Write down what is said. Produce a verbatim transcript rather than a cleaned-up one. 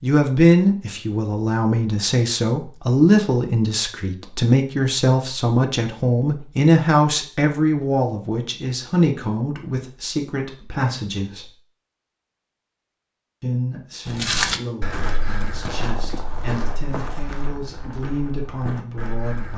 You have been, if you will allow me to say so, a little indiscreet to make yourself so much at home in a house every wall of which is honeycombed with secret passages." Chin sank slowly on his chest, and ten candles gleamed upon the broad